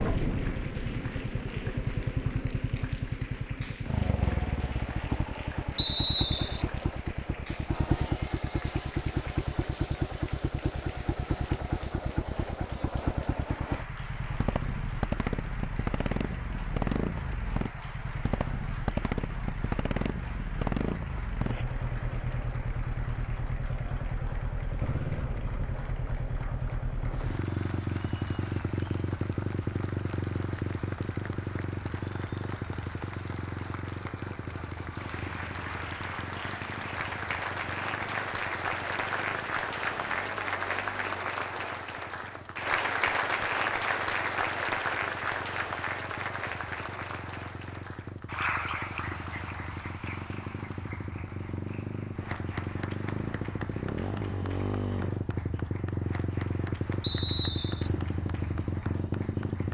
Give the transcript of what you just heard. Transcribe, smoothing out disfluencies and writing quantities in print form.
(no speech)